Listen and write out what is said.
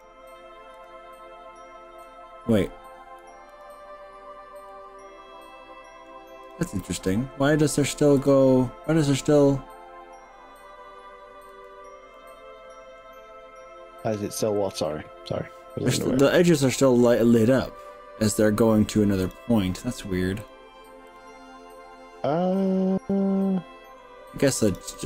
Wait. That's interesting. Why does there still go... Why does there still... Why is it still what? Sorry. The edges are still lit up as they're going to another point. That's weird. I guess that's